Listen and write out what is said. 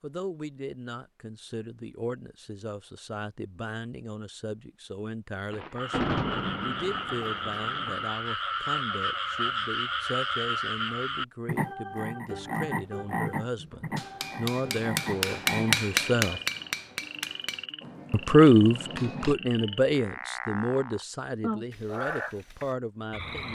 For though we did not consider the ordinances of society binding on a subject so entirely personal, we did feel bound that our conduct should be such as in no degree to bring discredit on her husband, nor therefore on herself. Approved to put in abeyance the more decidedly heretical part of my opinion.